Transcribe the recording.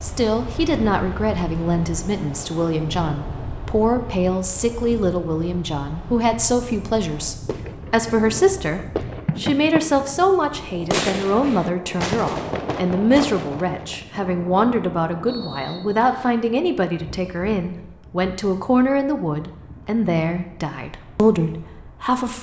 Still, he did not regret having lent his mittens to William John, poor, pale, sickly little William John, who had so few pleasures. As for her sister, she made herself so much hated that her own mother turned her off, and the miserable wretch, having wandered about a good while without finding anybody to take her in, went to a corner in the wood, and there died. Bewildered, half afraid